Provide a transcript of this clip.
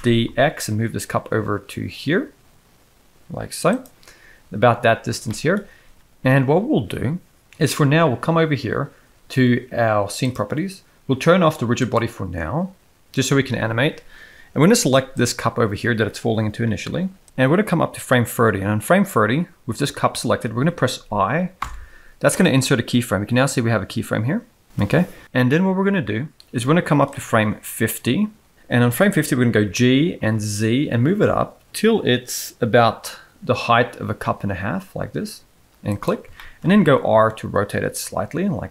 the X and move this cup over to here, like so, about that distance here. And what we'll do is for now, we'll come over here to our scene properties. We'll turn off the rigid body for now, just so we can animate. And we're going to select this cup over here that it's falling into initially. And we're going to come up to frame 30. And on frame 30, with this cup selected, we're going to press I. That's going to insert a keyframe. You can now see we have a keyframe here. Okay. And then what we're going to do is we're going to come up to frame 50. And on frame 50, we're going to go G and Z and move it up till it's about the height of a cup and a half, like this, and click. And then go R to rotate it slightly, like